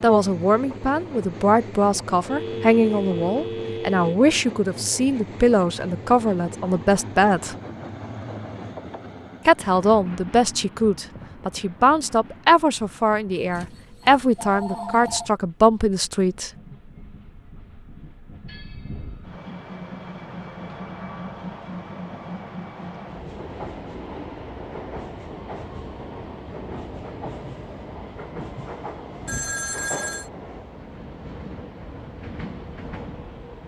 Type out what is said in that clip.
There was a warming pan with a bright brass cover hanging on the wall, and I wish you could have seen the pillows and the coverlet on the best bed. Cat held on the best she could, but she bounced up ever so far in the air every time the cart struck a bump in the street.